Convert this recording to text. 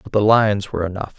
but the lines were enough.